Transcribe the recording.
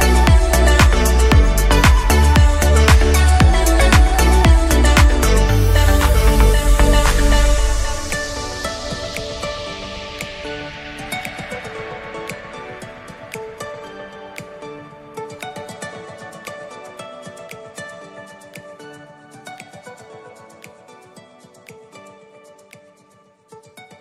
(no speech)